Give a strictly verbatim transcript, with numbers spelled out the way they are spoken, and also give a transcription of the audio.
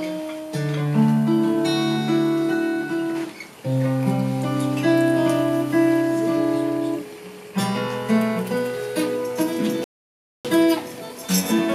(no speech)